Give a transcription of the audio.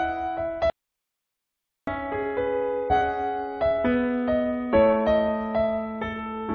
(no speech)